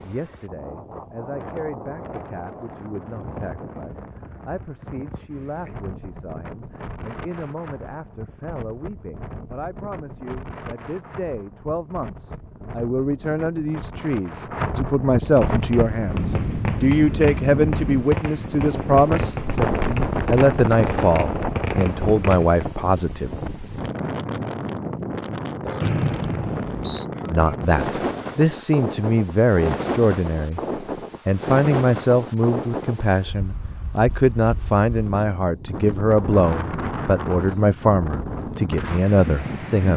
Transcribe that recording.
Yesterday, as I carried back the calf which you would not sacrifice, I perceived she laughed when she saw him, and in a moment after fell a-weeping. But I promise you that this day, 12 months, I will return under these trees to put myself into your hands. Do you take heaven to be witness to this promise? Said the king. I let the knife fall, and told my wife positively. Not that. This seemed to me very extraordinary, and finding myself moved with compassion, I could not find in my heart to give her a blow, but ordered my farmer to get me another thing